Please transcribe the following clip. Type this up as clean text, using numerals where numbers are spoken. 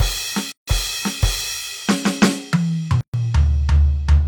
(no speech)